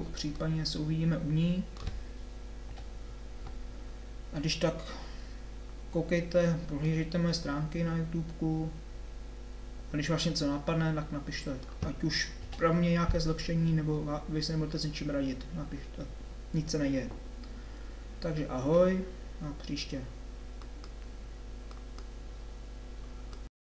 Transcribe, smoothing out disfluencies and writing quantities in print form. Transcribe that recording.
případně se uvidíme u ní. A když tak koukejte, prohlížejte moje stránky na YouTubeku. A když vás něco napadne, tak napište. Ať už pro mě nějaké zlepšení, nebo vy se nebudete s něčím radit. Napište. Nic se neděje. Takže ahoj a příště.